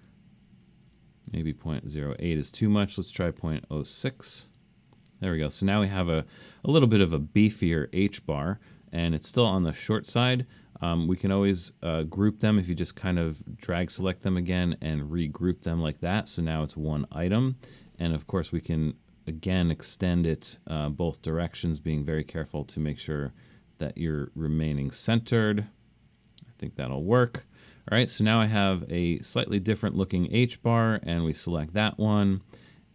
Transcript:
Maybe 0.08 is too much. Let's try 0.06. There we go. So now we have a little bit of a beefier H-bar, and it's still on the short side. We can always group them if you just kind of drag select them again and regroup them like that. So now it's one item. And of course we can again extend it both directions, being very careful to make sure that you're remaining centered. I think that'll work. All right, so now I have a slightly different looking H-bar, and we select that one.